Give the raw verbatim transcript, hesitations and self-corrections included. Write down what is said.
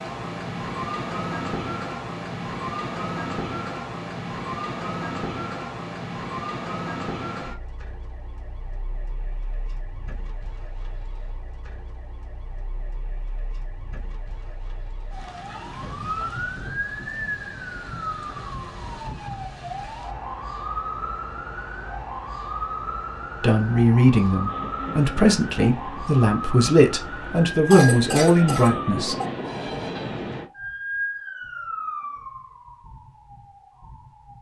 Done rereading them, and presently the lamp was lit, and the room was all in brightness.